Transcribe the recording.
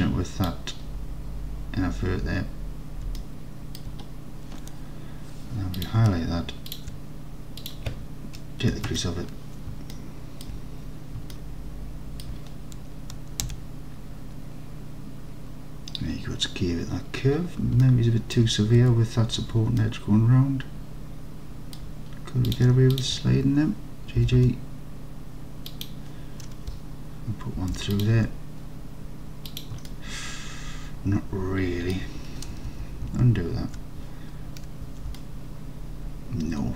with that invert there. And we highlight that, take the crease of it, there you go, to give it that curve. Maybe it's a bit too severe with that supporting edge going round. Could we get away with sliding them? GG. And put one through there. Not really. Undo that. No.